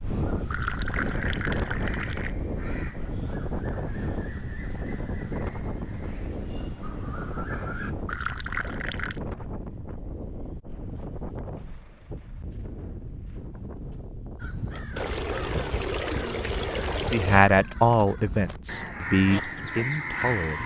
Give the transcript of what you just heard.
He had at all events be intolerant.